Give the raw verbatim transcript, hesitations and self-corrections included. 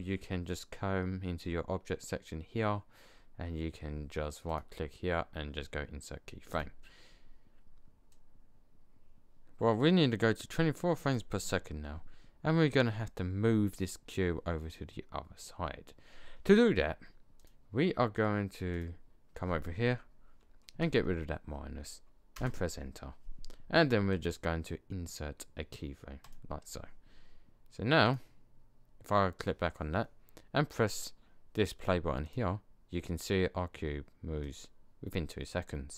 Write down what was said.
you can just come into your object section here, and you can just right click here and just go insert keyframe. Well, we need to go to twenty-four frames per second now, and we're going to have to move this cube over to the other side. To do that, we are going to come over here and get rid of that minus and press enter. And then we're just going to insert a keyframe like so. So now, if I click back on that and press this play button here, you can see our cube moves within two seconds.